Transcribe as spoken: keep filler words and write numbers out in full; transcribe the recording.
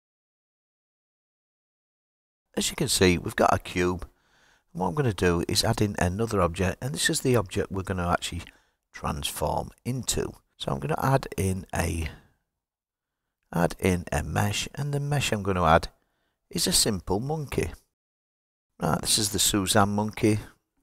As you can see, we've got a cube. And what I'm going to do is add in another object, and this is the object we're going to actually transform into. So I'm going to add in a add in a mesh, and the mesh I'm going to add is a simple monkey. Right, this is the Suzanne monkey.